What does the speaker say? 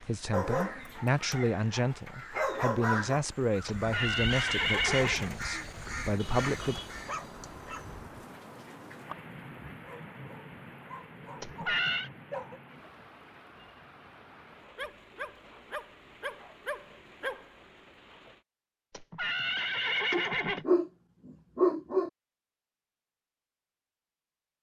His temper, naturally ungentle, had been exasperated by his domestic vexations, by the public